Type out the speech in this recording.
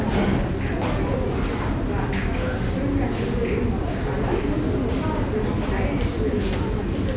(no speech)